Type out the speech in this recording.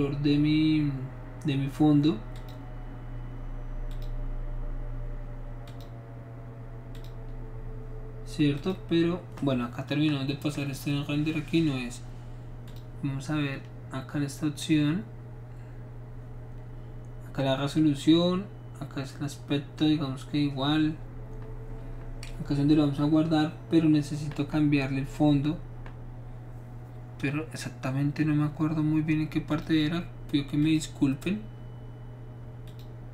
de mi fondo. Cierto, pero bueno, acá terminamos de pasar este render, aquí no es. Vamos a ver acá en esta opción, acá la resolución, acá es el aspecto, digamos que igual, acá es donde lo vamos a guardar, pero necesito cambiarle el fondo, pero exactamente no me acuerdo muy bien en qué parte era, pido que me disculpen.